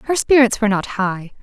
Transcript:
Her spirits were not high,